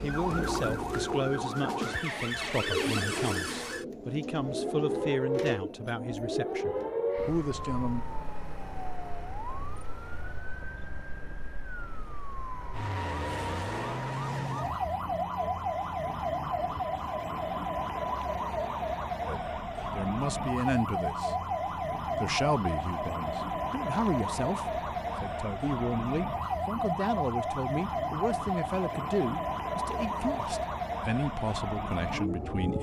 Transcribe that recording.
He will himself disclose as much as he thinks proper when he comes, but he comes full of fear and doubt about his reception. Who this gentleman? There must be an end to this. There shall be, Hugh Barnes. Don't hurry yourself, said Toby warningly. Uncle Dan always told me the worst thing a fellow could do was to eat fast. Any possible connection between